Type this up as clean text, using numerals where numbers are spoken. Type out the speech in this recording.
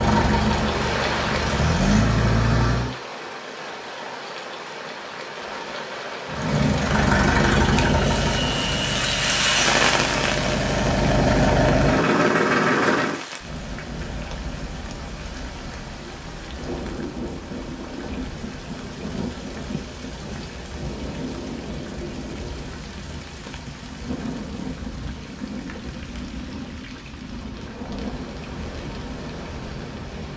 (no speech)